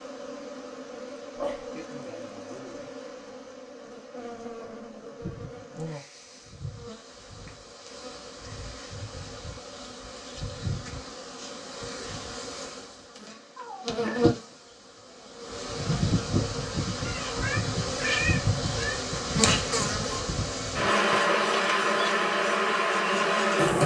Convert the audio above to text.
(no speech)